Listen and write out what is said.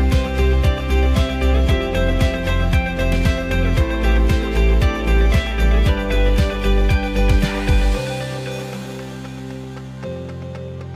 (no speech)